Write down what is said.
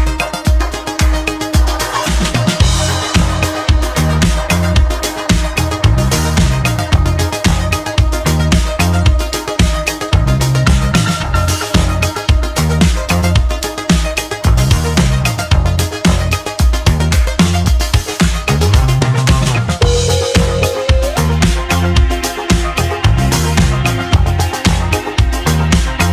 (no speech)